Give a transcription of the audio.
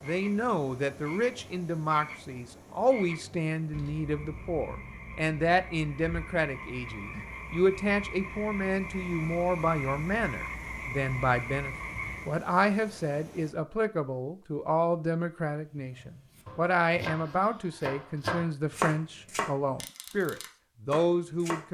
They know that the rich in democracies always stand in need of the poor, and that in democratic ages you attach a poor man to you more by your manner than by benefit. What I have said is applicable to all democratic nations. What I am about to say concerns the French alone. Spirits, those who would